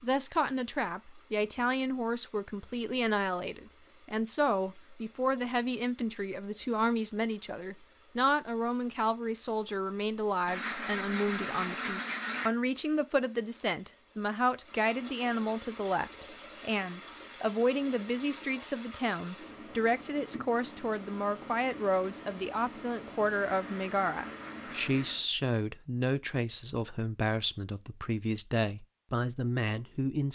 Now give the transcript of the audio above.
Thus caught in a trap, the Italian horse were completely annihilated, and so, before the heavy infantry of the two armies met each other, not a Roman cavalry soldier remained alive and unwounded on the field. On reaching the foot of the descent, the mahout guided the animal to the left, and, avoiding the busy streets of the town, directed its course toward the more quiet roads of the opulent quarter of Megara. She showed no traces of her embarrassment of the previous day, but as the man who in